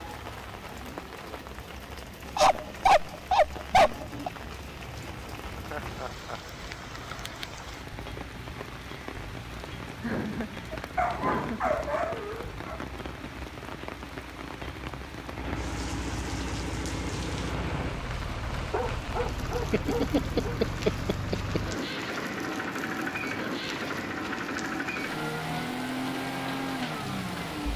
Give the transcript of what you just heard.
(no speech)